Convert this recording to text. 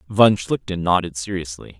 Von Schlichten nodded seriously.